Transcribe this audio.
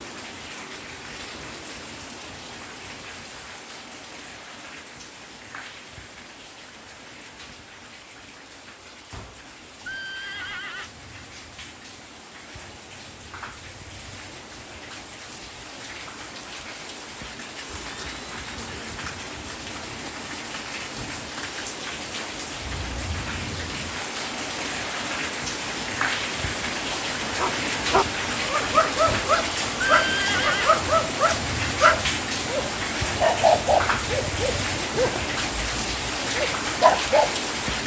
(no speech)